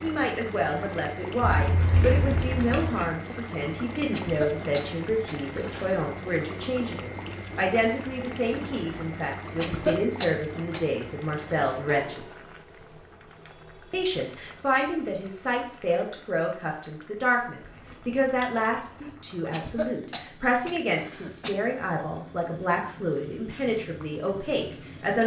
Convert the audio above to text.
He might as well have left it wide, but it would do no harm to pretend he didn't know the bedchamber keys of Troyon's were interchangeable, identically the same keys, in fact, that had been in service in the days of Marcel the Wretched. The patient, finding that his sight failed to grow accustomed to the darkness, because that last was too absolute, pressing against his staring eyeballs like a black fluid impenetrably opaque, as